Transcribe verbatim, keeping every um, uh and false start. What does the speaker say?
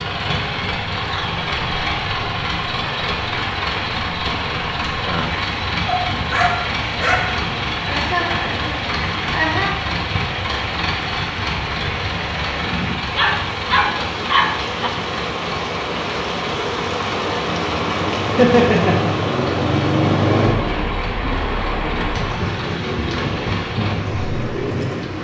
(no speech)